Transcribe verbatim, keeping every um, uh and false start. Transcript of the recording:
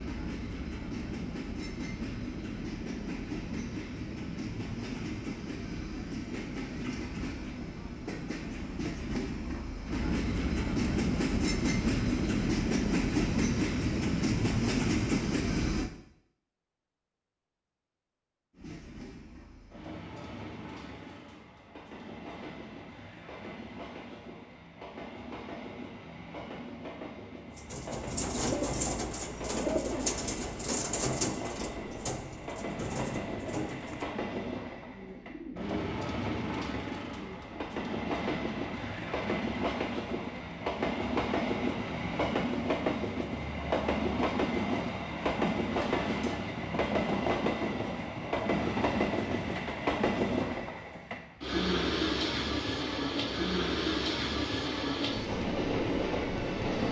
(no speech)